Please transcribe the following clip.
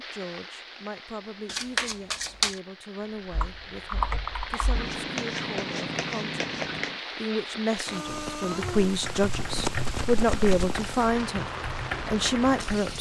George might probably even yet be able to run away with her to some obscure corner of the continent in which messengers from the Queen's judges would not be able to find her, and she might perhaps